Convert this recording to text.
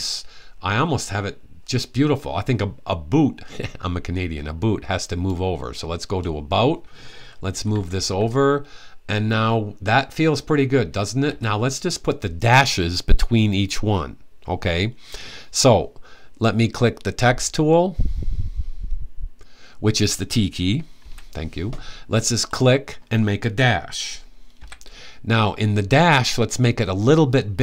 I almost have it just beautiful. I think a boot, I'm a Canadian, a boot has to move over. So let's go to about. Let's move this over. And now that feels pretty good, doesn't it? Now let's just put the dashes between each one. Okay. So let me click the text tool, which is the T key. Thank you. Let's just click and make a dash. Now in the dash, let's make it a little bit bigger.